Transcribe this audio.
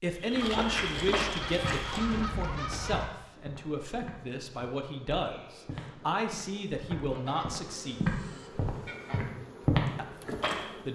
If anyone should wish to get the kingdom for himself, and to effect this by what he does, I see that he will not succeed.